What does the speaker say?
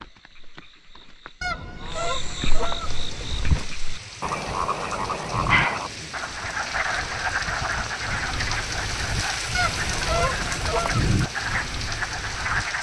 (no speech)